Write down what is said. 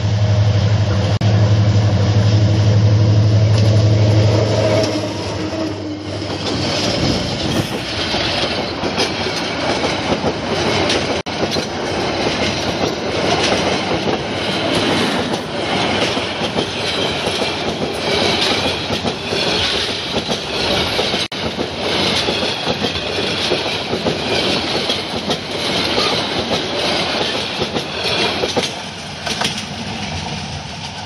(no speech)